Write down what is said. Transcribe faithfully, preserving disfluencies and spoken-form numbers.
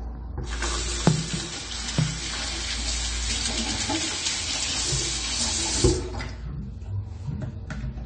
(no speech)